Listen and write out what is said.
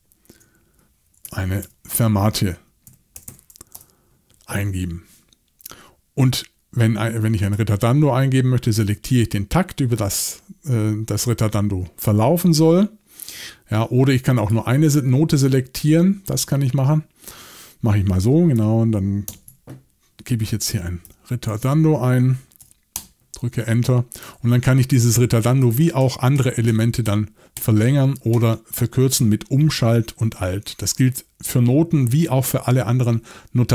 eine Fermate eingeben. Und wenn ich ein Retardando eingeben möchte, selektiere ich den Takt, über das Retardando verlaufen soll. Ja, oder ich kann auch nur eine Note selektieren. Das kann ich machen. Mache ich mal so, genau. Und dann gebe ich jetzt hier ein Retardando ein, drücke Enter. Und dann kann ich dieses Retardando wie auch andere Elemente dann verlängern oder verkürzen mit Umschalt und Alt. Das gilt für Noten wie auch für alle anderen Notationen.